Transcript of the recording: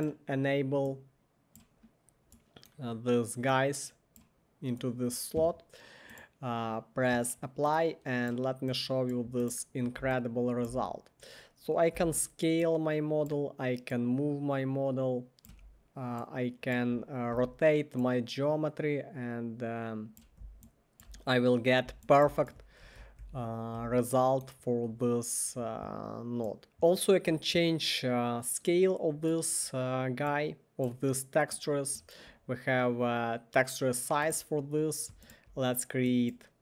enable these guys into this slot. Press apply, and let me show you this incredible result. So I can scale my model, I can move my model, I can rotate my geometry, and I will get perfect result for this node. Also, I can change scale of this guy, of these textures. We have texture size for this. Let's create